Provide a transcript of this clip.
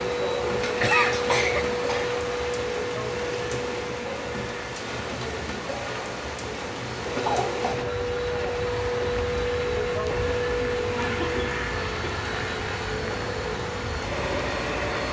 (no speech)